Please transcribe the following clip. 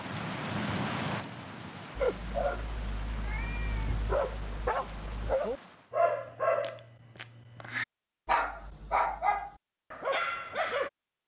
(no speech)